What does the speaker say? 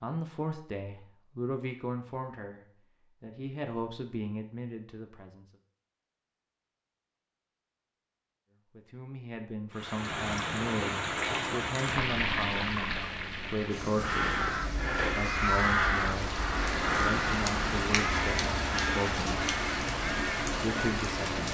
On the fourth day Ludovico informed her that he had hopes of being admitted to the presence of with whom he had been for some time familiar, to attend him on the following night, where the torches, how small and small, lightened not the words that must be spoken. Richard II.